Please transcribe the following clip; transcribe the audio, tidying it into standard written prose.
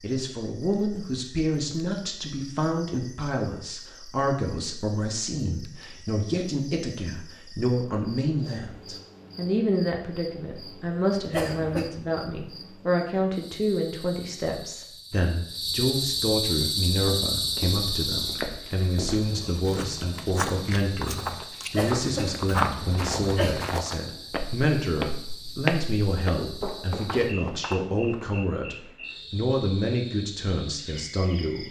It is for a woman whose peer is not to be found in Pylos, Argos, or Mycene, nor yet in Ithaca, nor on the mainland. And even in that predicament, I must have had my wits about me, or I counted 22 steps. Then Jove's daughter Minerva came up to them, having assumed the voice and form of Mentor. Ulysses was glad when he saw her and said, Mentor, lend me your help, and forget not your old comrade, nor the many good turns he has done you.